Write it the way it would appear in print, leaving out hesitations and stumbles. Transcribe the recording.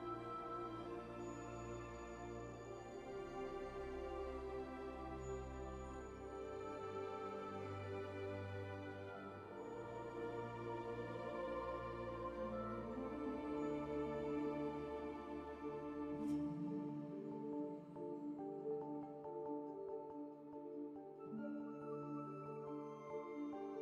(no speech)